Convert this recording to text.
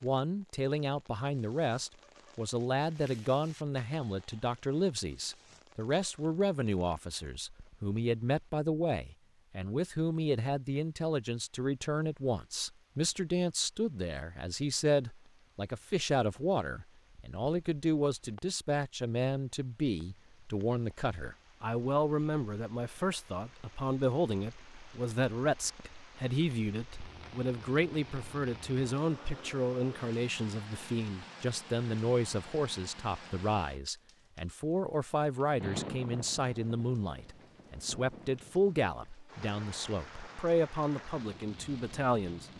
One, tailing out behind the rest, was a lad that had gone from the hamlet to Dr. Livesey's. The rest were revenue officers, whom he had met by the way, and with whom he had had the intelligence to return at once. Mr. Dance stood there, as he said, like a fish out of water, and all he could do was to dispatch a man to B to warn the cutter. I well remember that my first thought, upon beholding it, was that Retsk, had he viewed it, would have greatly preferred it to his own pictorial incarnations of the fiend. Just then the noise of horses topped the rise, and 4 or 5 riders came in sight in the moonlight, and swept at full gallop down the slope. Prey upon the public in 2 battalions,